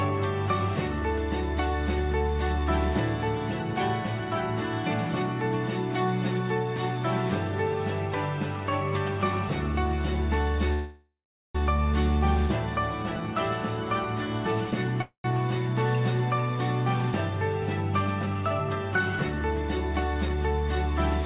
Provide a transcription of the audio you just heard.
(no speech)